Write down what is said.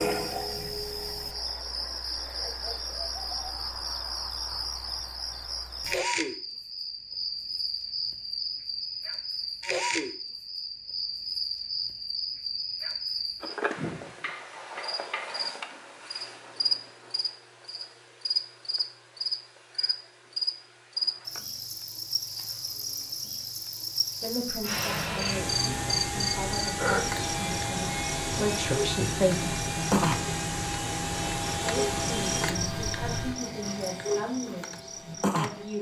Then the princess where Trojan faded.